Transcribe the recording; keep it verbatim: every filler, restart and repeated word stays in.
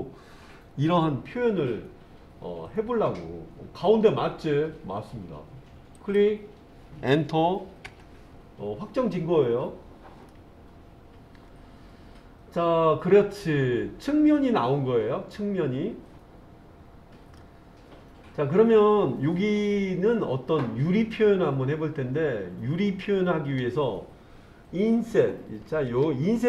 이러한 표현을 어, 해보려고. 가운데 맞지? 맞습니다. 클릭, 엔터. 어, 확정진 거예요. 자, 그렇지. 측면이 나온 거예요. 측면이. 자, 그러면 여기는 어떤 유리 표현을 한번 해볼 텐데, 유리 표현하기 위해서 인셋. 자, 요 인셋